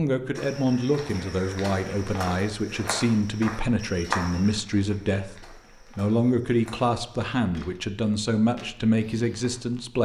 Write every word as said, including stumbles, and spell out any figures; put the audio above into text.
longer could Edmond look into those wide open eyes which had seemed to be penetrating the mysteries of death. No longer could he clasp the hand which had done so much to make his existence blessed.